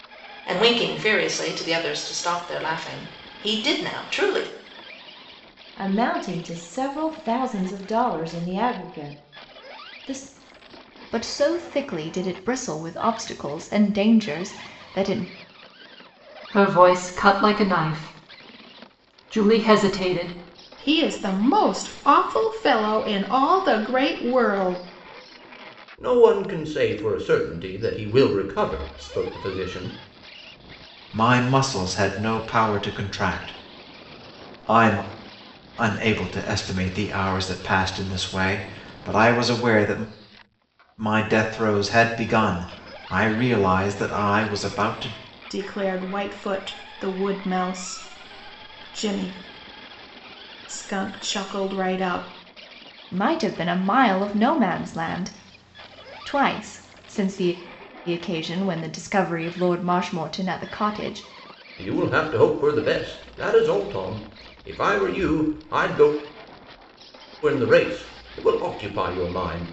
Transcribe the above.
and winking furiously to the others to stop their laughing. He did now, truly. Amounting to several thousands of dollars in the aggregate. But so thickly did it bristle with obstacles and dangers that Her voice cut like a knife. Julie hesitated. He is the most awful fellow in all the great world. No one can say for a certainty that he will recover, spoke the physician. My muscles had no power to contract. I'm unable to estimate the hours that passed in this way, but I was aware that my death throes had begun. I realized that I was about to... declared Whitefoot, the wood mouse. Jimmy. Skunk chuckled right up. Might have been a mile of no man's land. Twice, since the occasion when the discovery of Lord Marshmoreton at the cottage. You will have to hope for the best. That is all, Tom. If I were you, I'd go win the race. It will occupy your mind.